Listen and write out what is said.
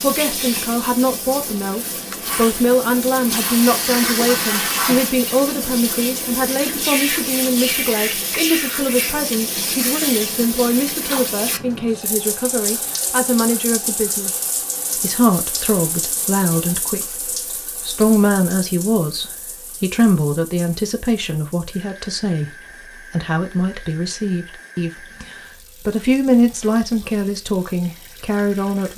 Forget and Carl had not bought the mill. Both mill and land had been knocked down to Wakem, who had been over the premises and had laid before Mr. Dean and Mr. Glegg, in Mrs. Tulliver's presence, his willingness to employ Mr. Tulliver, in case of his recovery, as a manager of the business. His heart throbbed loud and quick. Strong man as he was, he trembled at the anticipation of what he had to say, and how it might be received. But a few minutes' light and careless talking, carried on at